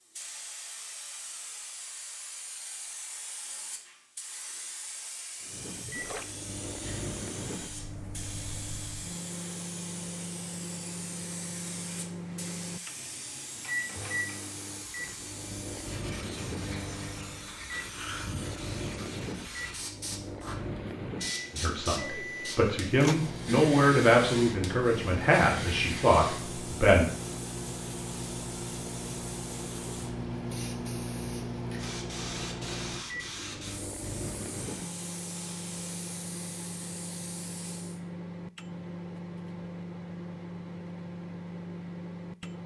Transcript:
But to him, no word of absolute encouragement had, as she thought, been.